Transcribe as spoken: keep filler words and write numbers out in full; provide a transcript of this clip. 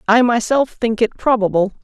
I myself think it probable